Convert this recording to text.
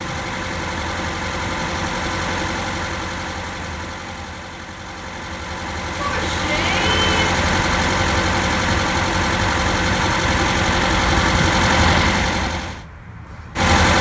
(no speech)